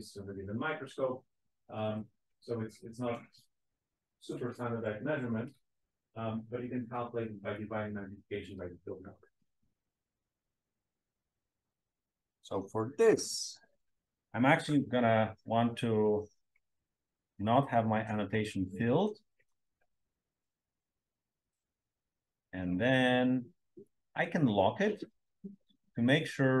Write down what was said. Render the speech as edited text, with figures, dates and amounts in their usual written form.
under the microscope. So it's not super standardized measurement, but you can calculate it by dividing magnification by the field number. So for this, I'm actually gonna want to not have my annotation field. And then I can lock it to make sure